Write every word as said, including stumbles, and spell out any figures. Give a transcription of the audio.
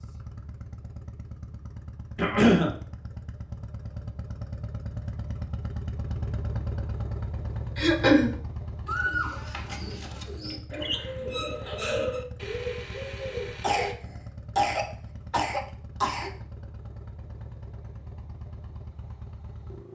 (no speech)